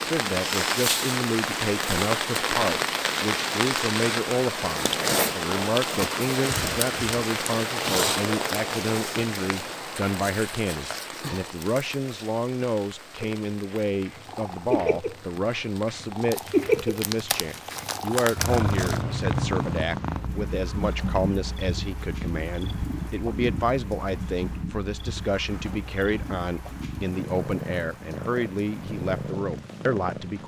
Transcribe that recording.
Sivnet was just in the mood to take Penelsk's part, which grew from Major Oliphant, who remarked that England could not be held responsible for any accidental injury done by her cannon, and if the Russians' long nose came in the way of the ball, the Russian must submit to the mischance. "You are at home here," said Servadac, with as much calmness as he could command. "It will be advisable, I think, for this discussion to be carried on in the open air," and hurriedly he left the room. "Their lot to be